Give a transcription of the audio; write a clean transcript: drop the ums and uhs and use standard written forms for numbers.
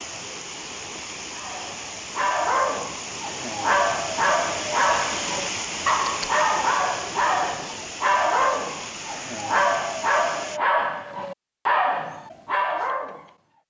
(no speech)